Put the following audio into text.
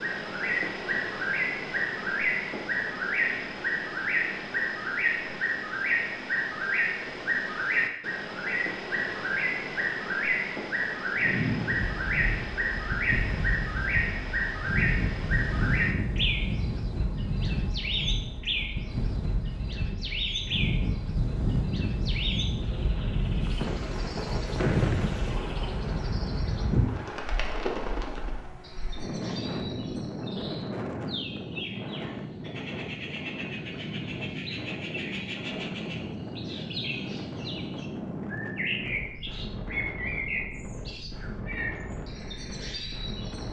(no speech)